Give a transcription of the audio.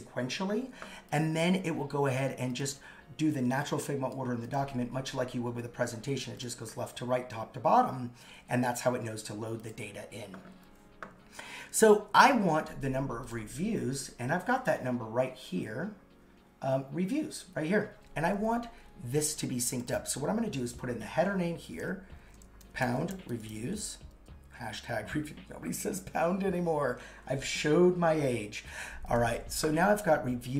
sequentially, and then it will go ahead and just do the natural Figma order in the document, much like you would with a presentation. It just goes left to right, top to bottom, and that's how it knows to load the data in. So I want the number of reviews, and I've got that number right here, reviews right here, and I want this to be synced up. So what I'm going to do is put in the header name here, pound reviews, hashtag review. Nobody says pound anymore. I've showed my age. All right, so now I've got review